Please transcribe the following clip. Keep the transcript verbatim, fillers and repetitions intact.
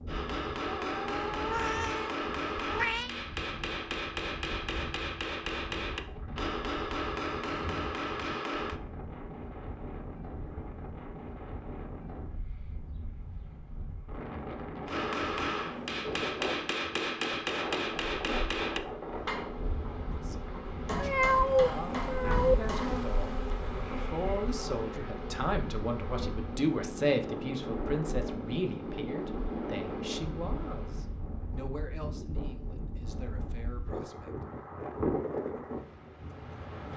Before the soldier had time to wonder what he would do or say if the beautiful princess really appeared, there she was. Nowhere else in England is there a fairer prospect.